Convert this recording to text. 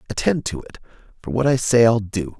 attend to it. For what I say, I'll do.